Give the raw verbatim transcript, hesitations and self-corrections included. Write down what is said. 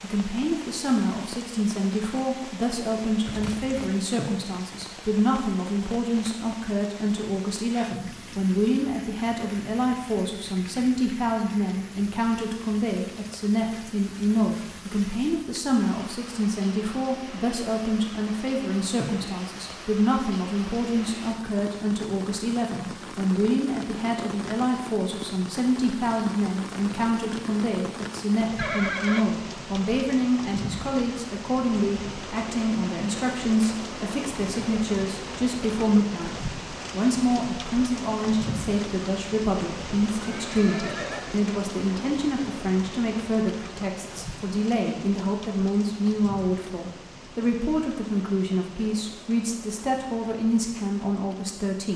The campaign of the summer of sixteen seventy-four thus opened under favouring circumstances, but nothing of importance occurred until August eleventh, when William, at the head of an allied force of some seventy thousand men, encountered Condé at Seneffe in Hainaut. The campaign of the summer of sixteen seventy-four thus opened under favouring circumstances, but nothing of importance occurred until August eleventh, when William, at the head of an allied force of some seventy thousand men, encountered Condé at Seneffe in Hainaut. Van Beverningh and his colleagues, accordingly, acting on their instructions, affixed their signatures just before midnight. Once more, the Prince of Orange had saved the Dutch Republic in its extremity, and it was the intention of the French to make further pretexts for delay in the hope that Mons meanwhile would fall. The report of the conclusion of peace reached the stadtholder in his camp on August thirteenth.